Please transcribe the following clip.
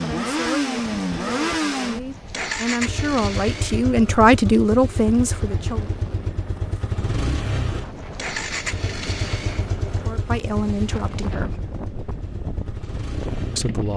And I'm sure I'll write to you and try to do little things for the children. Report by Ellen interrupting her.